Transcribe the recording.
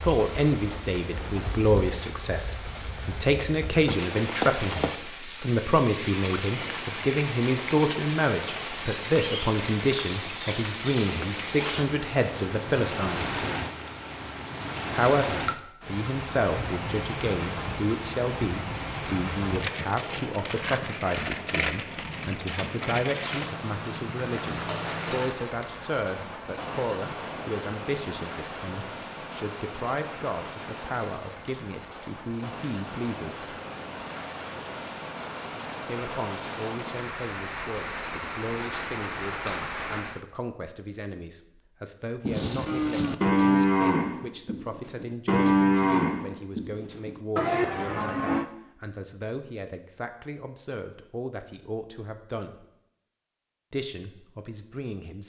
Saul envies David for his glorious success and takes an occasion of entrapping him from the promise he made him of giving him his daughter in marriage, but this upon condition of his bringing him 600 heads of the Philistines. However, he himself will judge again who it shall be whom he will have to offer sacrifices to him and to have the direction of matters of religion, for it is absurd that Korah, who is ambitious of this honor, should deprive God of the power of giving it to whom he pleases. Hereupon Saul returned home with joy, for glorious things he had done, and for the conquest of his enemies, as though he had not neglected anything which the prophet had enjoined him to do when he was going to make war with the Amalekites, and as though he had exactly observed all that he ought to have done. In addition of his bringing him